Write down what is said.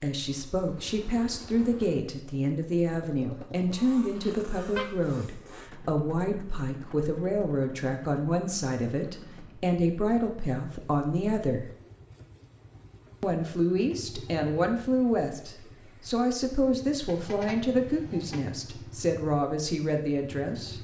As she spoke, she passed through the gate at the end of the avenue and turned into the public road, a wide pike with a railroad track on one side of it and a bridle path on the other. One flew east and one flew west, so I suppose this will fly into the cuckoo's nest, said Rob as he read the address.